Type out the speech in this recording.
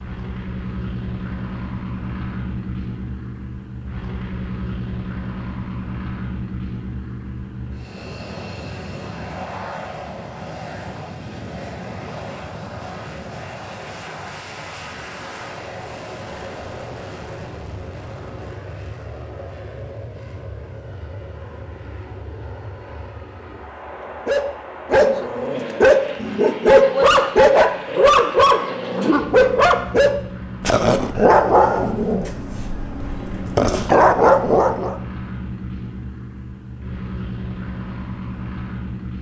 (no speech)